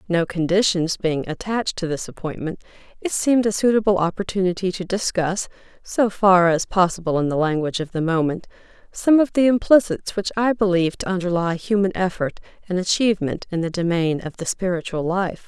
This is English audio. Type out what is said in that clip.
No conditions being attached to this appointment, it seemed a suitable opportunity to discuss, so far as possible in the language of the moment, some of the implicits which I believe to underlie human effort and achievement in the domain of the spiritual life.